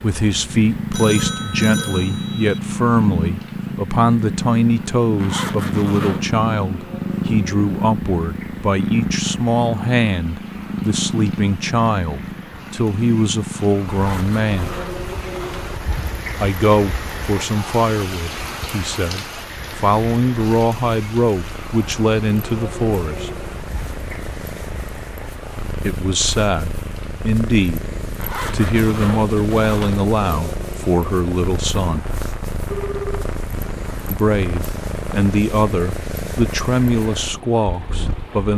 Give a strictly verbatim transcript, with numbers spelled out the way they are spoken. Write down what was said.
with his feet placed gently yet firmly upon the tiny toes of the little child, he drew upward by each small hand the sleeping child till he was a full-grown man. "I go for some firewood," he said, following the rawhide rope which led into the forest. It was sad, indeed, to hear the mother wailing aloud for her little son. Brave, and the other the tremulous squawks of an